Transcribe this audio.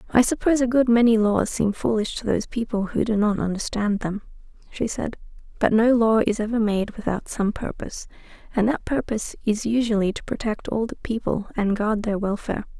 "I suppose a good many laws seem foolish to those people who do not understand them," she said. "But no law is ever made without some purpose, and that purpose is usually to protect all the people and guard their welfare.